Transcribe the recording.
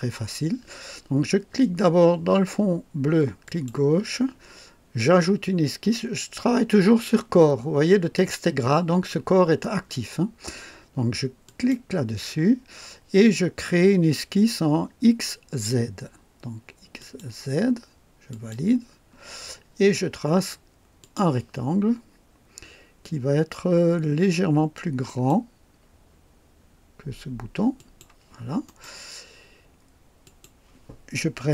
très facile. Donc je clique d'abord dans le fond bleu, clic gauche, j'ajoute une esquisse, je travaille toujours sur corps, vous voyez le texte est gras, donc ce corps est actif. Donc je clique là-dessus et je crée une esquisse en XZ. Donc XZ, je valide et je trace un rectangle qui va être légèrement plus grand que ce bouton. Voilà. Je prends